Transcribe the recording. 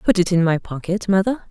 Put it in my pocket, Mother.